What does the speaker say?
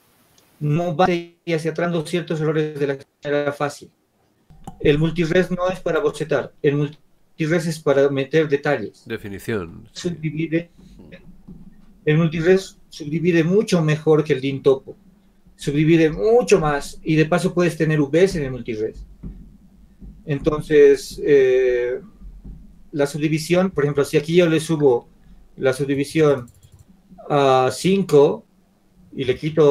no va y hacia atrás ciertos errores de la manera fácil. El multires no es para bocetar, el multires es para meter detalles. Definición. El multires subdivide mucho mejor que el DIN-topo. Subdivide mucho más y de paso puedes tener UVs en el multires. Entonces, la subdivisión, por ejemplo, si aquí yo le subo la subdivisión a 5 y le quito